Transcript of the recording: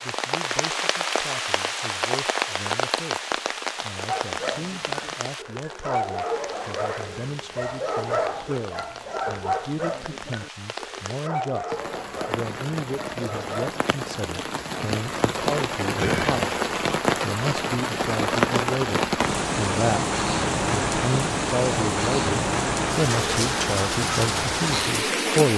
This new basis of property is worse than the first, and I shall soon have to ask your pardon for what I demonstrated things clearly, and refuted pretensions more unjust than any which we have yet considered, in equality with power. There must be equality of labor, and that, between equality of labor, there must be equality of opportunity, or